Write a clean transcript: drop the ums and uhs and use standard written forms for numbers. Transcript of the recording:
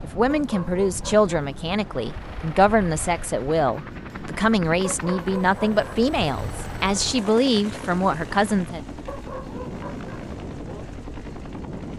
If women can produce children mechanically and govern the sex at will, the coming race need be nothing but females, as she believed from what her cousins had